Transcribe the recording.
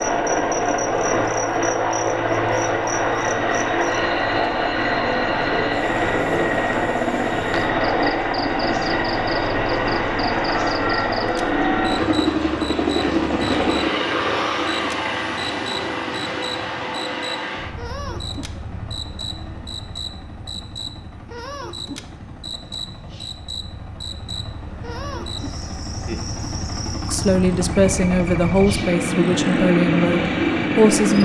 Slowly dispersing over the whole space through which Napoleon rode. Horses and